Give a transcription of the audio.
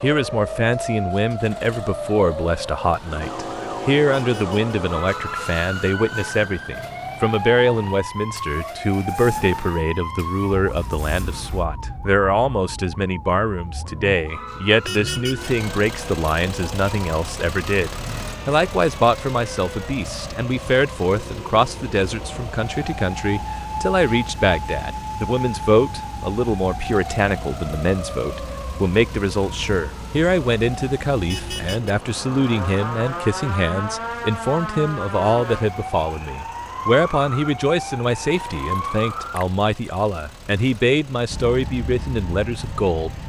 Here is more fancy and whim than ever before blessed a hot night. Here, under the wind of an electric fan, they witness everything, from a burial in Westminster to the birthday parade of the ruler of the land of Swat. There are almost as many barrooms today, yet this new thing breaks the lines as nothing else ever did. I likewise bought for myself a beast, and we fared forth and crossed the deserts from country to country till I reached Baghdad. The women's vote, a little more puritanical than the men's vote, will make the result sure. Here I went into the Caliph, and after saluting him and kissing hands, informed him of all that had befallen me. Whereupon he rejoiced in my safety and thanked Almighty Allah, and he bade my story be written in letters of gold